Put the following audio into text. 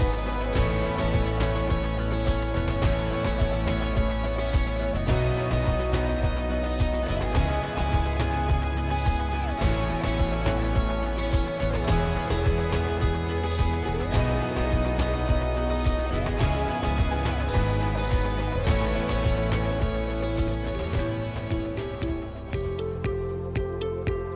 (no speech)